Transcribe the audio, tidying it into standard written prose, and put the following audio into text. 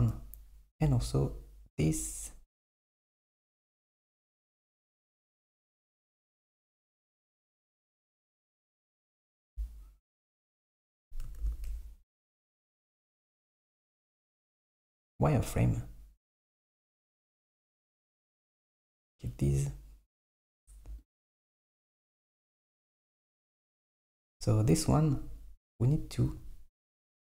and also this. Wireframe. Get these. So this one we need to